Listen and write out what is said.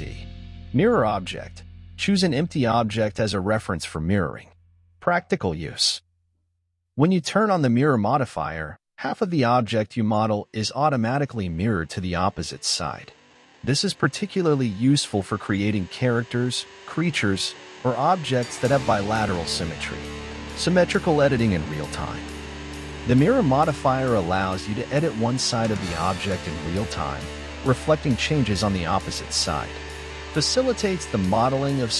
Mirror object. Choose an empty object as a reference for mirroring. Practical use. When you turn on the mirror modifier, half of the object you model is automatically mirrored to the opposite side. This is particularly useful for creating characters, creatures, or objects that have bilateral symmetry. Symmetrical editing in real time. The mirror modifier allows you to edit one side of the object in real time, reflecting changes on the opposite side. Facilitates the modeling of